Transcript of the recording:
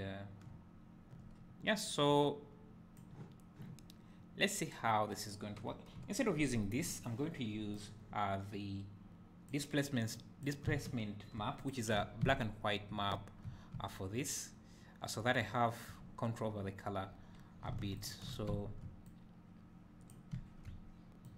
yes, so let's see how this is going to work. Instead of using this, I'm going to use the displacement map, which is a black and white map for this, so that I have control over the color a bit. So